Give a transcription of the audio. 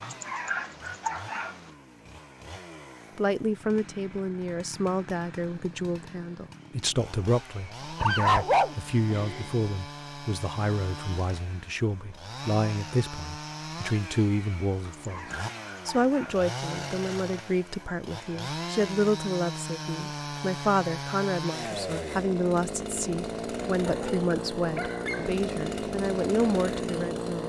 Lightly from the table and near a small dagger with a jeweled handle. It stopped abruptly, and there, a few yards before them, was the high road from Risingham to Shoreby, lying at this point between two even walls of forest. So I went joyfully, though my mother grieved to part with me. She had little to love save me. My father, Conrad Montresor, having been lost at sea, when but 3 months wed, bade her, and I went no more to the Red Cross.